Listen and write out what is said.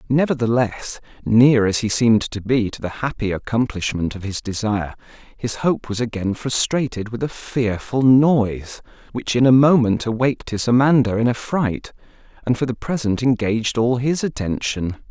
Nevertheless, near as he seemed to be to the happy accomplishment of his desire, his hope was again frustrated with a fearful noise, which in a moment awaked his Amanda in a fright, and for the present engaged all his attention.